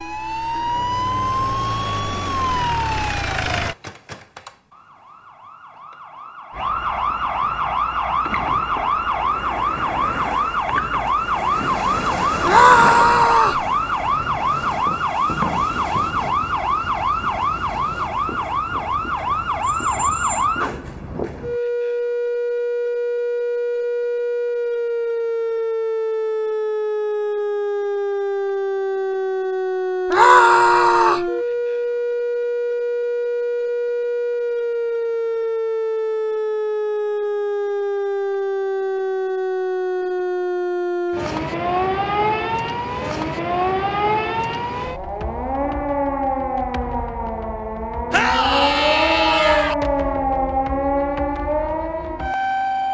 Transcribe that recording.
(no speech)